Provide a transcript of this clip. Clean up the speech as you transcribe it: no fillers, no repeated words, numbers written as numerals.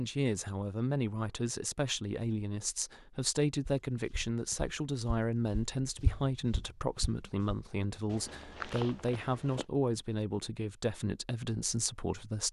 years, however, many writers, especially alienists, have stated their conviction that sexual desire in men tends to be heightened at approximately monthly intervals, though they have not always been able to give definite evidence in support of their